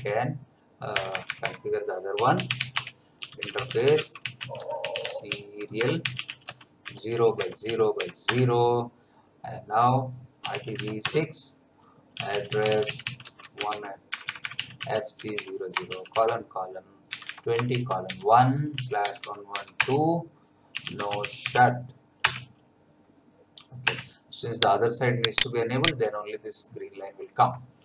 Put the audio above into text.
can configure the other one. Interface serial 0x0x0, and now IPv6 address 1 FC00 : 20:1/112 no shut. Okay, since the other side needs to be enabled, then only this green line will come.